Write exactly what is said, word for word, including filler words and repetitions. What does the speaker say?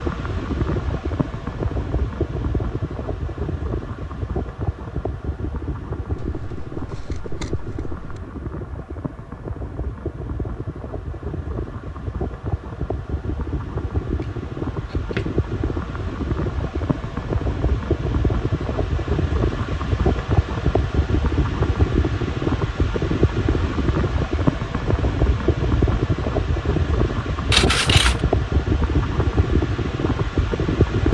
(no speech)